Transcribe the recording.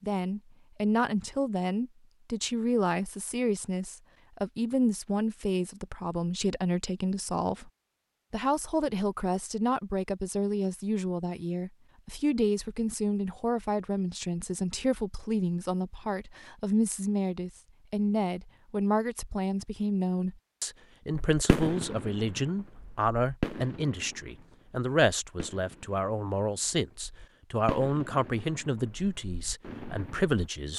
Then, and not until then, did she realize the seriousness of even this one phase of the problem she had undertaken to solve. The household at Hillcrest did not break up as early as usual that year. A few days were consumed in horrified remonstrances and tearful pleadings on the part of Mrs. Meredith and Ned when Margaret's plans became known. In principles of religion, honor, and industry, and the rest was left to our own moral sense, to our own comprehension of the duties and privileges